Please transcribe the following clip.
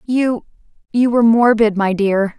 You were morbid, my dear.